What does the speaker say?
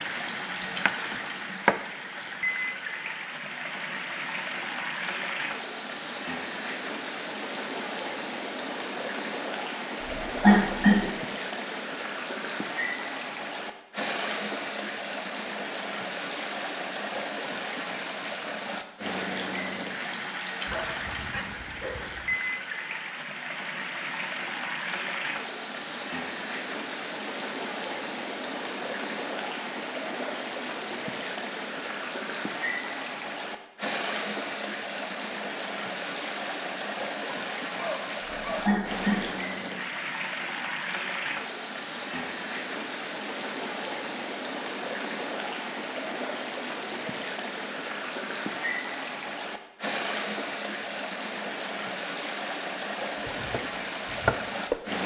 (no speech)